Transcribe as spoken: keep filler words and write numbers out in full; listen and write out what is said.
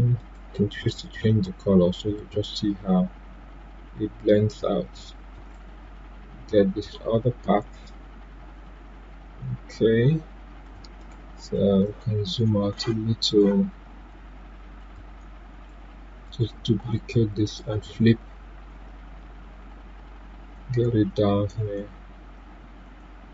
You can choose to change the color, so you just see how it blends out. Get this other path. Okay, so you can zoom out a little, just duplicate this and flip, get it down here.